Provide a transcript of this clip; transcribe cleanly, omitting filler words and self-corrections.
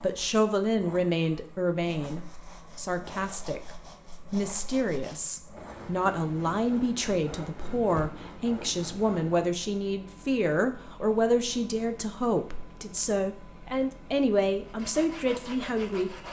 But Chauvelin remained urbane, sarcastic, mysterious. Not a line betrayed to the poor, anxious woman whether she need fear or whether she dared to hope. "Did so. And anyway, I'm so dreadfully hungry.